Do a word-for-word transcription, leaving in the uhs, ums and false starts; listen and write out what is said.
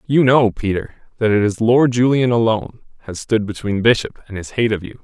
You know, Peter, that it is Lord Julian alone has stood between Bishop and his hate of you.